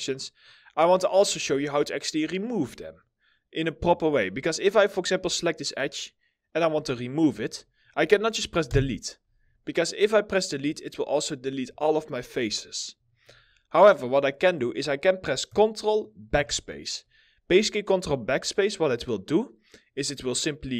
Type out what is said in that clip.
I want to also show you how to actually remove them in a proper way. Because if I, for example, select this edge and I want to remove it, I cannot just press delete. Because if I press delete, it will also delete all of my faces. However, what I can do is I can press Ctrl Backspace. Basically, Ctrl Backspace, what it will do is it will simply